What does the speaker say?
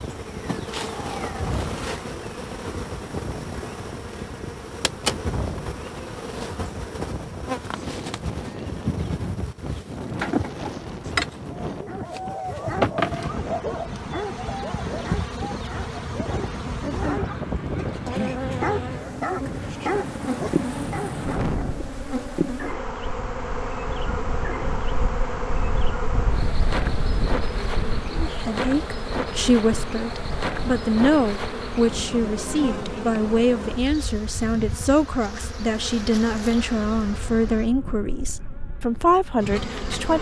She whispered, but the no which she received by way of answer sounded so cross that she did not venture on further inquiries. From 500 to 20